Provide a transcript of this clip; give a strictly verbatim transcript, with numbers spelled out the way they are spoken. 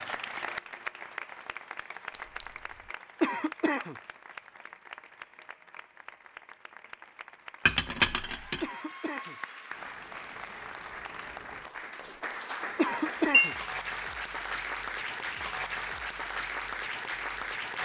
(no speech)